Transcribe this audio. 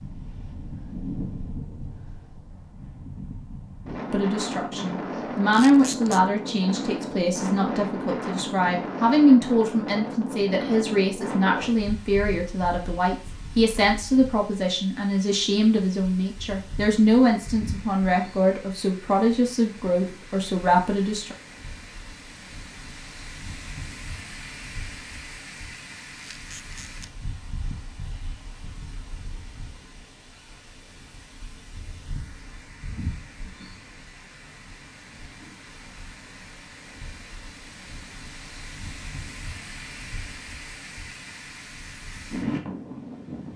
but a destruction. The manner in which the latter change takes place is not difficult to describe. Having been told from infancy that his race is naturally inferior to that of the whites, he assents to the proposition and is ashamed of his own nature. There is no instance upon record of so prodigious a growth or so rapid a destruction.